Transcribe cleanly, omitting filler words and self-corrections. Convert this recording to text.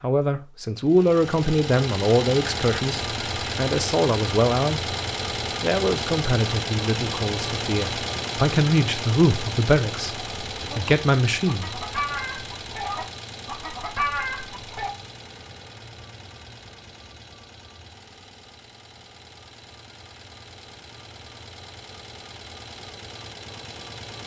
However, since Uller accompanied them on all their excursions, and as Solda was well armed, there was comparatively little cause to fear. I can reach the roof of the barracks and get my machine.